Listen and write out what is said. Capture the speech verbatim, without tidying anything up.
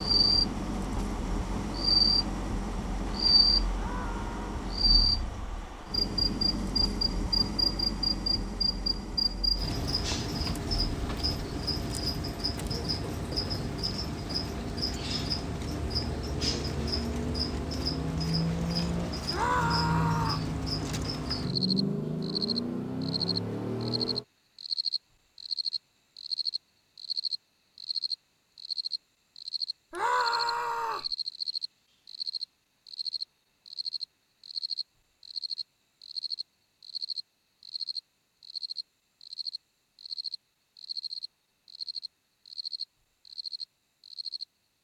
(no speech)